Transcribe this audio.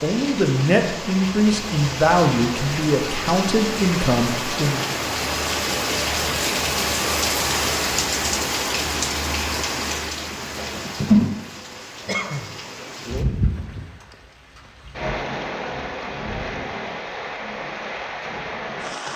Only the net increase in value can be accounted income